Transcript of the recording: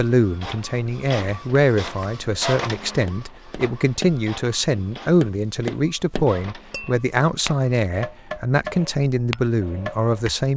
balloon containing air rarefied to a certain extent, it would continue to ascend only until it reached a point where the outside air and that contained in the balloon are of the same